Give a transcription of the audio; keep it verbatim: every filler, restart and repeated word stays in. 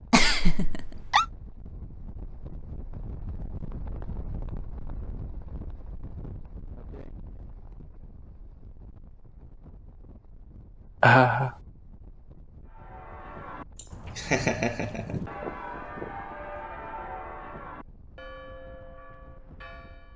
Ah.